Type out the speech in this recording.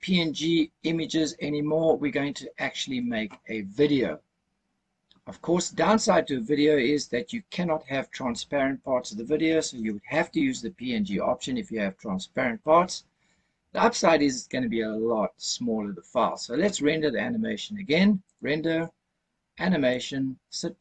PNG images anymore. We're going to actually make a video. Of course, the downside to a video is that you cannot have transparent parts of the video, so you would have to use the PNG option if you have transparent parts. The upside is it's going to be a lot smaller, the file. So let's render the animation again. Render, animation, sit